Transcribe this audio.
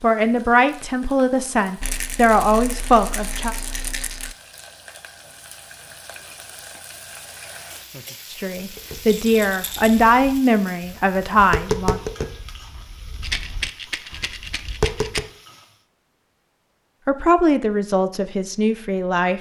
For in the bright temple of the sun, there are always full of history, the dear, undying memory of a time long. Or probably the results of his new free life,